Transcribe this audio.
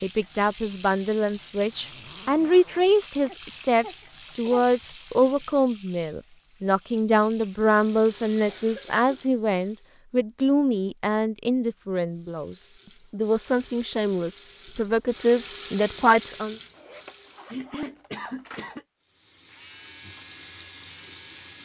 He picked up his bundle and switch, and retraced his steps towards Overcombe Mill, knocking down the brambles and nettles as he went with gloomy and indifferent blows. There was something shameless, provocative in that quite